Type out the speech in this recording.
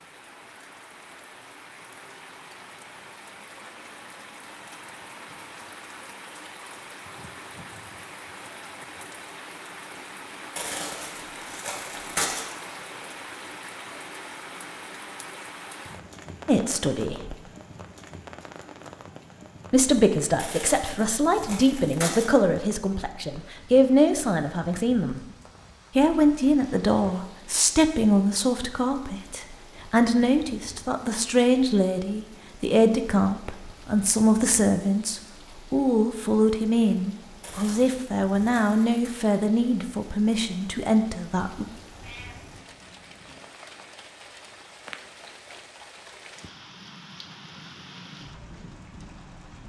It's today. Mr. Bickersdyke, except for a slight deepening of the colour of his complexion, gave no sign of having seen them. He went in at the door, stepping on the soft carpet, and noticed that the strange lady, the aide-de-camp, and some of the servants all followed him in, as if there were now no further need for permission to enter that room.